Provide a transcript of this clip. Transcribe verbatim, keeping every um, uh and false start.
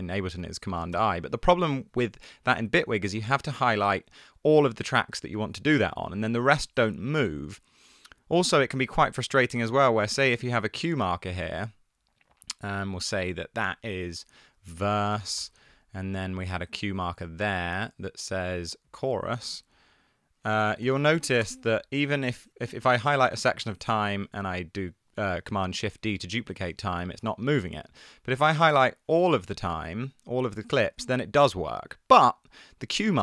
in Ableton is Command I. But the problem with that in Bitwig is you have to highlight all of the tracks that you want to do that on, and then the rest don't move. Also, it can be quite frustrating as well, where say if you have a cue marker here, um, we'll say that that is verse, and then we had a cue marker there that says chorus. Uh, you'll notice that even if, if, if I highlight a section of time and I do uh, Command Shift D to duplicate time, it's not moving it. But if I highlight all of the time, all of the clips, then it does work. But the cue marker